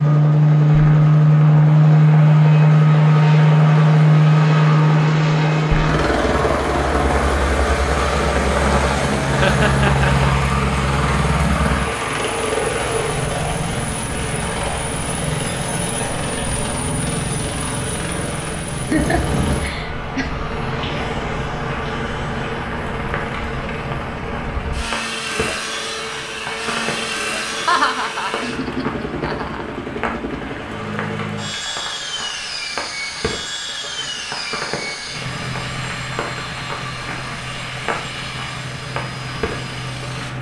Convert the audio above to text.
(no speech)